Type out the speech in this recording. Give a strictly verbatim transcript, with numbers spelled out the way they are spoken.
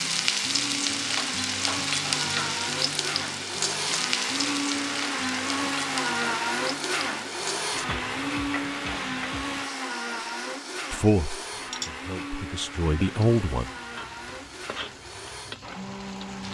Fourth, to help to destroy the old one.